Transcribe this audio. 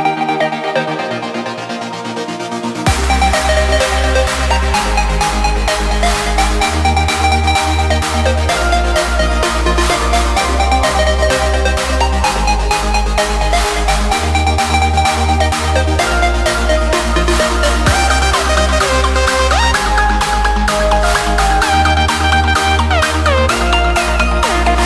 (no speech)